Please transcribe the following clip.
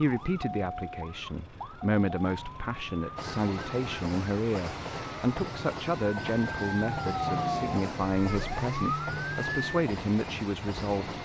He repeated the application, murmured a most passionate salutation in her ear, and took such other gentle methods of signifying his presence as persuaded him that she was resolved